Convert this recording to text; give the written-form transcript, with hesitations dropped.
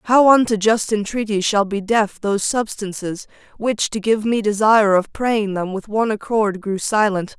How unto just entreaty shall be deaf those substances, which, to give me desire of praying them with one accord, grew silent,